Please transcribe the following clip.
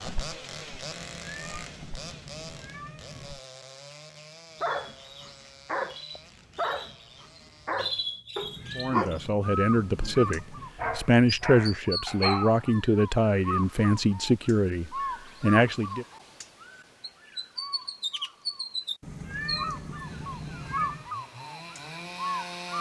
Foreign vessel had entered the Pacific. Spanish treasure ships lay rocking to the tide in fancied security, and actually did.